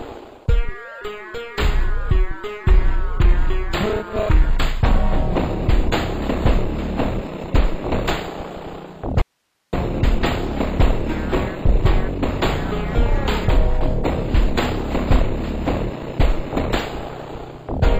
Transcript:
(no speech)